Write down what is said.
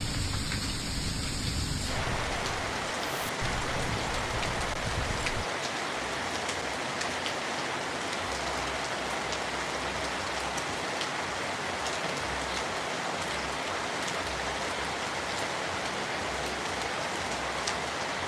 (no speech)